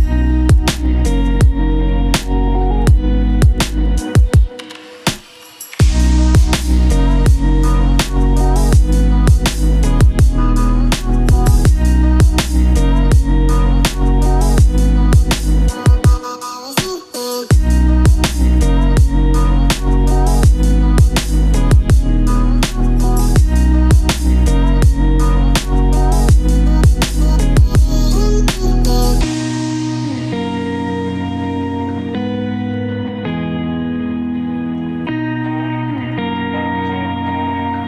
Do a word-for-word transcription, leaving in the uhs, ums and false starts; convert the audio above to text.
(no speech)